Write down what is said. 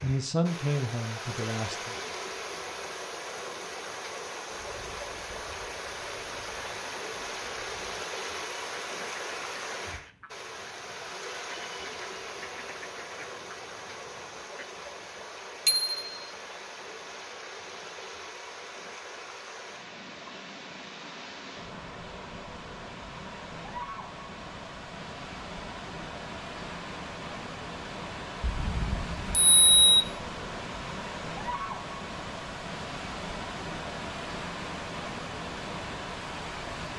And his son came home to Damascus.